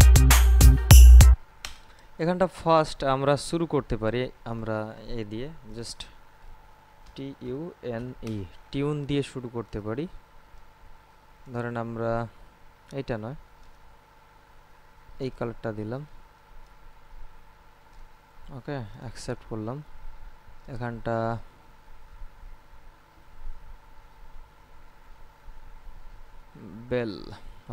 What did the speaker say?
এখানটা ফার্স্ট আমরা শুরু করতে পারি আমরা এ দিয়ে জাস্ট TUNE টিউন দিয়ে শুরু করতে পারি। ধরেন আমরা এইটা নয় এই কালারটা দিলাম, ওকে অ্যাকসেপ্ট করলাম। এখানটা বেল